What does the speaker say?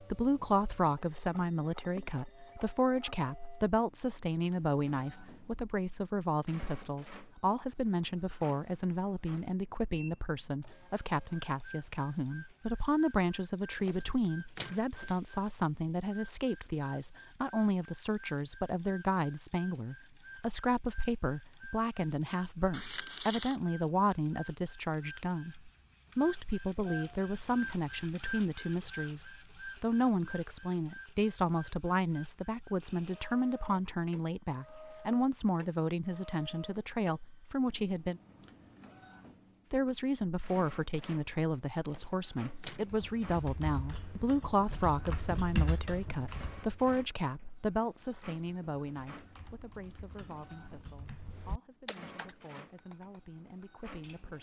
the blue cloth frock of semi-military cut, the forage cap, the belt sustaining a bowie knife with a brace of revolving pistols, all have been mentioned before as enveloping and equipping the person of Captain Cassius Calhoun. But upon the branches of a tree between, Zeb Stump saw something that had escaped the eyes not only of the searchers but of their guide Spangler. A scrap of paper, blackened and half burnt, evidently the wadding of a discharged gun. Most people believed there was some connection between the two mysteries, though no one could explain it. Dazed almost to blindness, the backwoodsman determined upon turning late back, and once more devoting his attention to the trail from which he had been. There was reason before for taking the trail of the Headless Horseman. It was redoubled now. The blue cloth frock of semi-military cut, the forage cap, the belt sustaining a bowie knife with a brace of revolving pistols, all have been mentioned before as enveloping and equipping the person